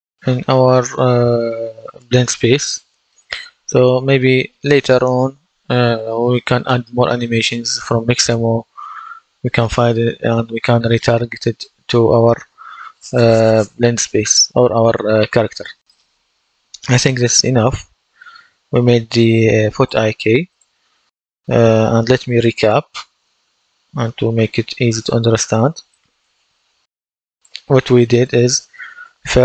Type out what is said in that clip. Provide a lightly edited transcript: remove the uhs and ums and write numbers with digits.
in our blank space. So maybe later on we can add more animations from Mixamo. We can find it and we can retarget it to our blend space or our character. I think this is enough. We made the foot IK, and let me recap and to make it easy to understand. What we did is